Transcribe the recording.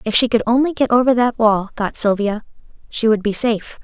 If she could only get over that wall, thought Sylvia, she would be safe.